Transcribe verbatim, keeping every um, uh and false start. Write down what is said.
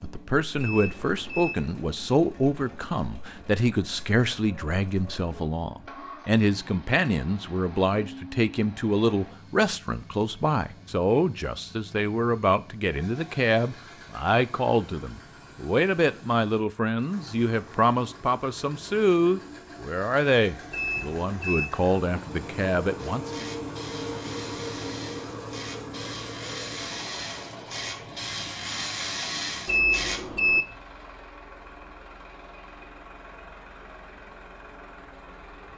But the person who had first spoken was so overcome that he could scarcely drag himself along, and his companions were obliged to take him to a little restaurant close by. So, just as they were about to get into the cab, I called to them, "Wait a bit, my little friends. You have promised Papa some sous. Where are they?" The one who had called after the cab at once